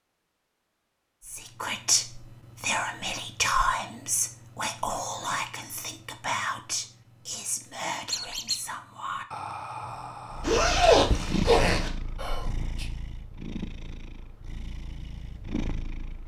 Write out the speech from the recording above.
Secret, there are many times where all I can think about is murdering someone.